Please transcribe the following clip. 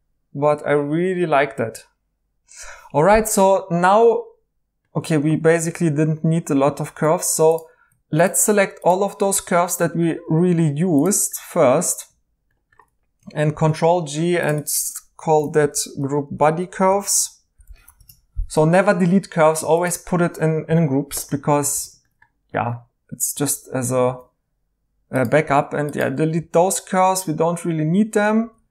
but I really like that. Alright, so now, okay, we basically didn't need a lot of curves, so let's select all of those curves that we really used first and Ctrl G and call that group body curves. So never delete curves, always put it in groups because, yeah, it's just as a backup. And yeah, delete those curves, we don't really need them.